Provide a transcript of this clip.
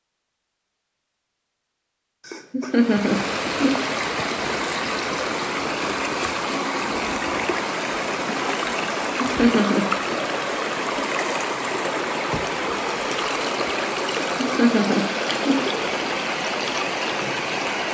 (no speech)